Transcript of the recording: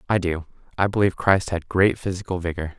I do. I believe Christ had great physical vigor.